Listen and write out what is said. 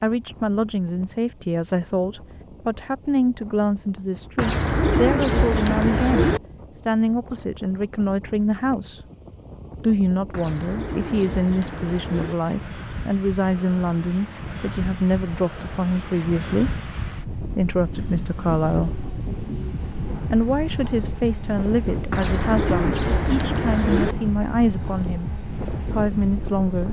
I reached my lodgings in safety, as I thought, but happening to glance into the street, there I saw the man again, standing opposite and reconnoitering the house. Do you not wonder, if he is in this position of life, and resides in London, that you have never dropped upon him previously?" interrupted Mr. Carlyle. "And why should his face turn livid, as it has done, each time he has seen my eyes upon him? 5 minutes longer,